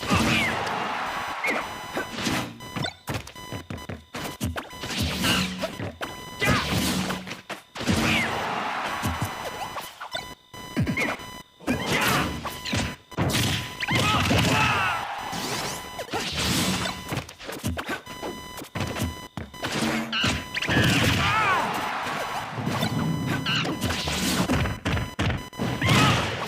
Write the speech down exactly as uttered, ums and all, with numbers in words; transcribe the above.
(no speech)